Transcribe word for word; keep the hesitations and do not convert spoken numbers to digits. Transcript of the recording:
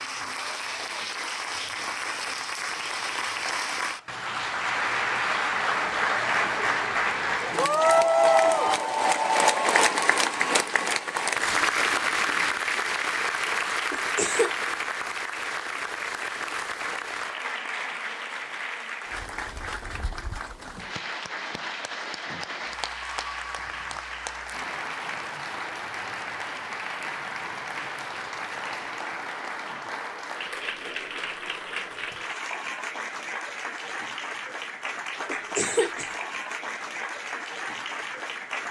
(no speech)